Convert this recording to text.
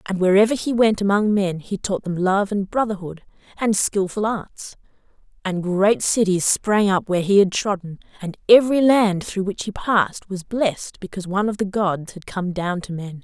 And wherever he went among men, he taught them love and brotherhood and skillful arts. And great cities sprang up where he had trodden, and every land through which he passed was blessed because one of the gods had come down to men.